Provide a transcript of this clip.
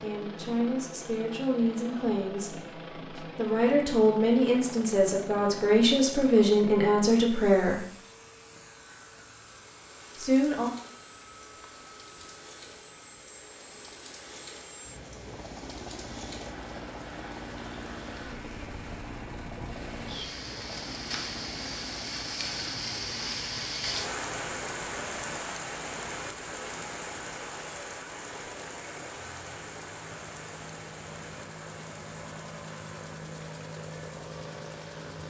In China's Spiritual Needs and Claims, the writer told many instances of God's gracious provision in answer to prayer. Soon all